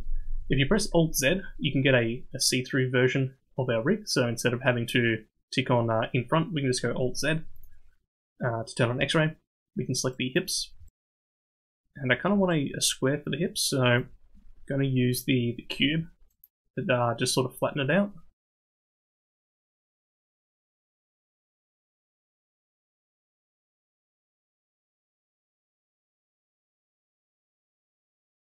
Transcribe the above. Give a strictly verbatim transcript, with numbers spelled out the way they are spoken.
If you press Alt Z, you can get a, a see-through version of our rig. So instead of having to tick on uh, in front, we can just go Alt Z uh, to turn on X-ray. We can select the hips. And I kind of want a, a square for the hips, so I'm going to use the, the cube to uh, just sort of flatten it out.